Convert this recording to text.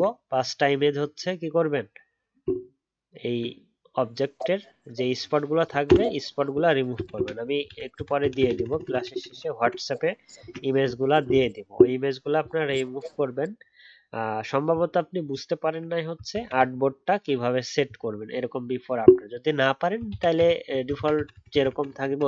5টা ইমেজ হচ্ছে কি করবেন, এই অবজেক্টের যে স্পটগুলো থাকবে স্পটগুলো রিমুভ করবেন। আমি একটু পরে দিয়ে দিব, ক্লাসের শেষে হোয়াটসঅ্যাপে ইমেজগুলো দিয়ে দিব। ওই ইমেজগুলো আপনারা রিমুভ করবেন। সম্ভবত আপনি বুঝতে পারেন নাই হচ্ছে আর্টবোর্ডটা কিভাবে সেট করবেন এরকম বিফোর আফটার। যদি না পারেন তাহলে ডিফল্ট যেরকম থাকবে